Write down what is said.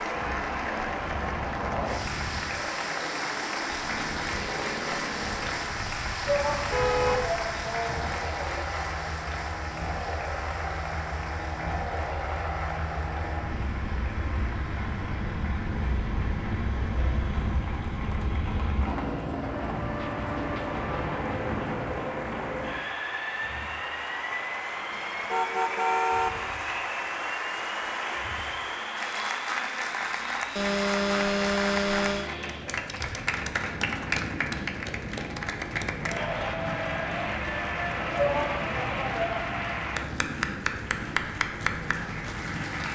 (no speech)